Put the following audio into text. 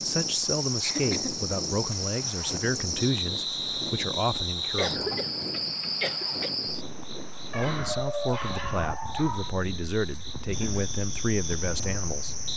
Such seldom escape without broken legs or severe contusions, which are often incurable. Along the South Fork of the Platte, 2 of the party deserted, taking with them 3 of their best animals.